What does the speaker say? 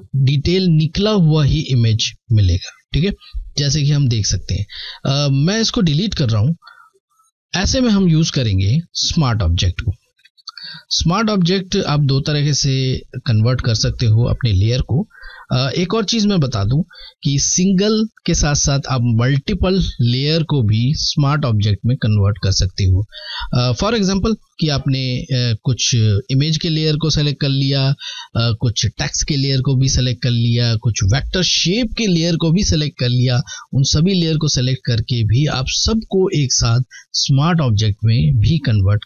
Detail निकला हुआ ही image मिलेगा। ठीक है, जैसे कि हम देख सकते हैं। मैं इसको डिलीट कर रहा हूं। ऐसे में हम यूज करेंगे स्मार्ट ऑब्जेक्ट को। स्मार्ट ऑब्जेक्ट आप दो तरह से कन्वर्ट कर सकते हो अपने लेयर को। एक और चीज मैं बता दूं कि सिंगल के साथ साथ आप मल्टीपल लेयर को भी स्मार्ट ऑब्जेक्ट में कन्वर्ट कर सकते हो। फॉर एग्जांपल कि आपने कुछ इमेज के लेयर को सेलेक्ट कर लिया, कुछ टेक्स्ट के लेयर को भी सेलेक्ट कर लिया, कुछ वेक्टर शेप के लेयर को भी सेलेक्ट कर लिया। उन सभी लेयर को सेलेक्ट करके भी आप सबको एक साथ स्मार्ट ऑब्जेक्ट में भी कन्वर्ट